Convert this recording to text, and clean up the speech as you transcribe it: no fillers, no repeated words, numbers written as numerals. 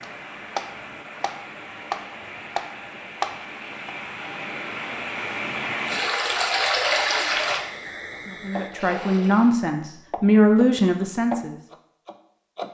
Nothing but trifling nonsense, mere illusion of the senses.